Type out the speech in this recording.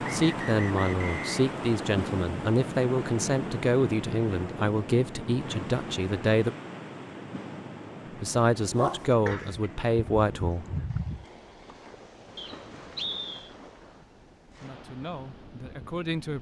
Seek them, my lord, seek these gentlemen, and if they will consent to go with you to England, I will give to each a duchy the day that... besides as much gold as would pave Whitehall. Not to know that according to